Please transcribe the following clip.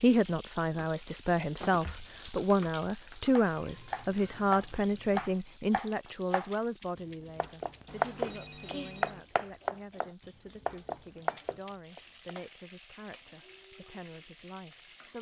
He had not 5 hours to spare himself, but 1 hour, 2 hours of his hard, penetrating, intellectual as well as bodily labour did he give up to going about collecting evidence as to the truth of Higgins's story, the nature of his character, the tenor of his life.